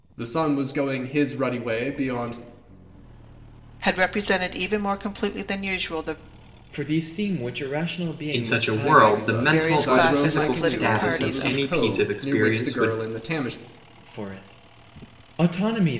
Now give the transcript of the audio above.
The sun was going his ruddy way beyond... had represented even more completely than usual the... For the esteem which a rational being... In such a world, the mental and physical status of any piece of experience would... for it. Autonomy